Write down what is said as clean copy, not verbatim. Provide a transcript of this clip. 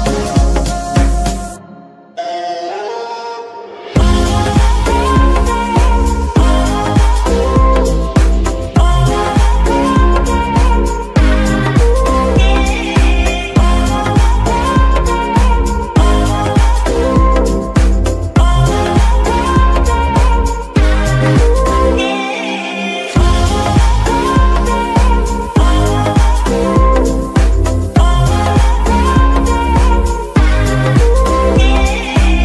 (no speech)